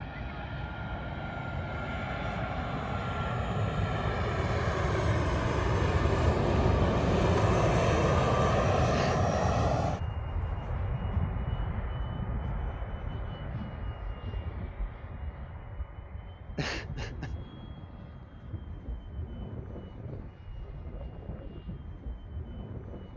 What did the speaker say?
(no speech)